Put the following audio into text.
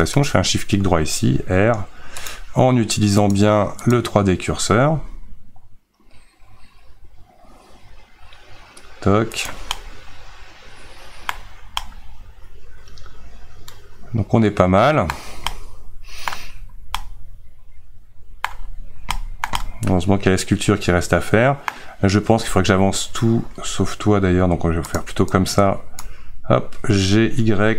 Je fais un shift-clic droit ici, R, en utilisant bien le 3D curseur. Toc. Donc on est pas mal. Heureusement qu'il y a la sculpture qui reste à faire. Je pense qu'il faudrait que j'avance tout, sauf toi d'ailleurs, donc je vais faire plutôt comme ça. Hop, G, Y,